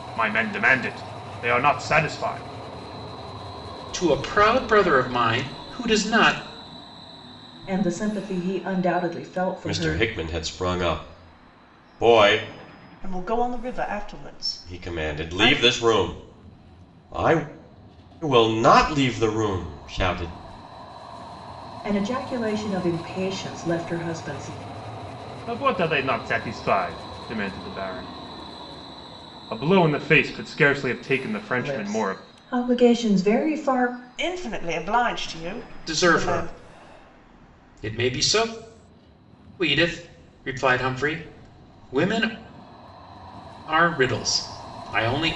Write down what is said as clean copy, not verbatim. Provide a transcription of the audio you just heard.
My men demand it. They are not satisfied. To a proud brother of mine who does not... And the sympathy he undoubtedly felt for Mr. Hickman had sprung up. Boy. And we'll go on the river afterwards. He commanded. Leave this room. I will not leave the room, shouted. An ejaculation of impatience left her husband's ear. Of what are they not satisfied? Demanded the Baron. A blow in the face could scarcely have taken the Frenchman more. Obligations very far... Infinitely obliged to you. Deserve her. It may be so, Edith, replied Humphrey. Women are riddles. I only